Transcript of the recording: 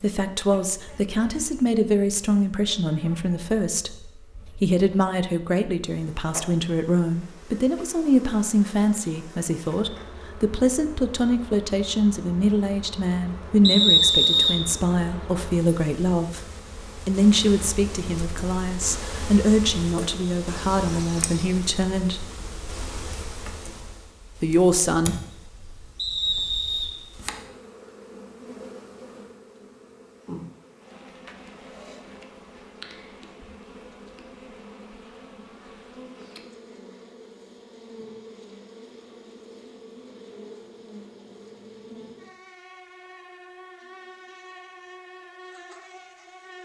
The fact was, the Countess had made a very strong impression on him from the first. He had admired her greatly during the past winter at Rome, but then it was only a passing fancy, as he thought, the pleasant platonic flirtations of a middle-aged man who never expected to inspire or feel a great love. And then she would speak to him of Callias and urge him not to be over hard on the lad when he returned. "For your son."